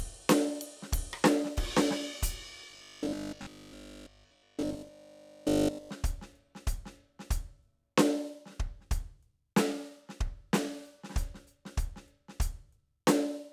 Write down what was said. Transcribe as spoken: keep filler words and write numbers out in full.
(no speech)